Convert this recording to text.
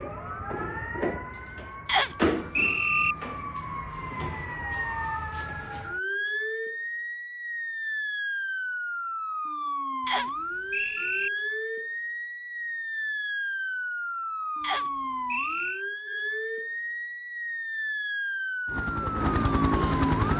(no speech)